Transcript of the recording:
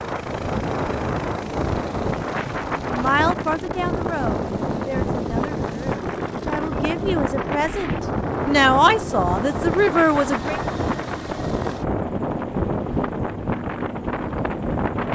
A mile farther down the road there is another bird which I will give you as a present." Now I saw that the river was a great